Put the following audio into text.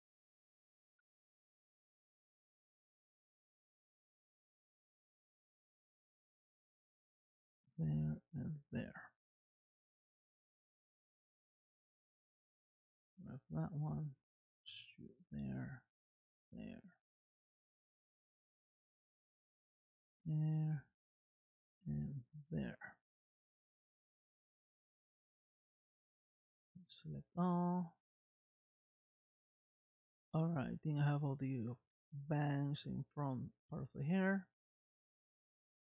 There and there. Move that one. Shoot there, there, there, and there. Select all. Alright, I think I have all the bangs in front perfectly here.